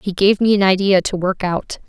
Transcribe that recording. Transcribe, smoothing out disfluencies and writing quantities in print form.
He gave me an idea to work out.